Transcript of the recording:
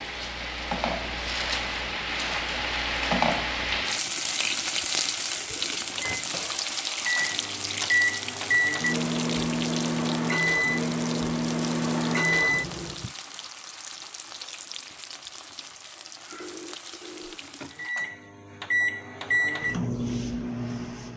(no speech)